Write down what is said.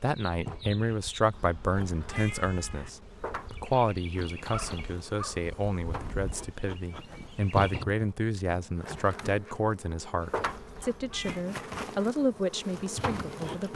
That night, Amory was struck by Burns' intense earnestness, a quality he was accustomed to associate only with the dread stupidity, and by the great enthusiasm that struck dead chords in his heart. Sifted sugar, a little of which may be sprinkled over the